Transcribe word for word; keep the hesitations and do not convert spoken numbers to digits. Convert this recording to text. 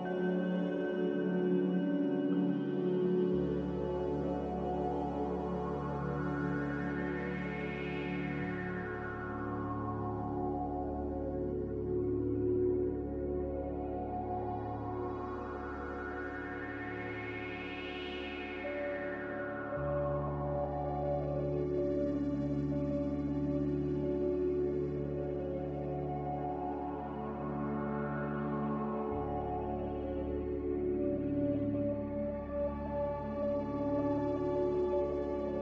(no speech)